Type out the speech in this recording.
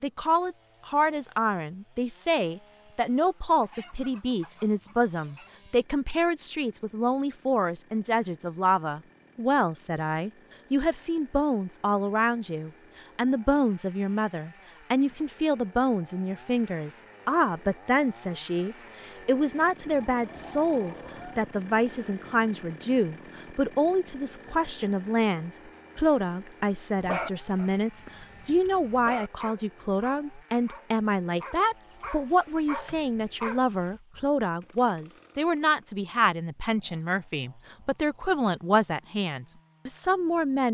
They call it hard as iron. They say that no pulse of pity beats in its bosom. They compare its streets with lonely forests and deserts of lava." "Well," said I, "you have seen bones all around you, and the bones of your mother, and you can feel the bones in your fingers." "Ah, but then," says she, "it was not to their bad souls that the vices and crimes were due, but only to this question of land." "Clodagh," I said after some minutes, "do you know why I called you Clodagh? And am I like that? But what were you saying that your lover, Clodagh, was?" They were not to be had in the Pension Murphy, but their equivalent was at hand. "If some more men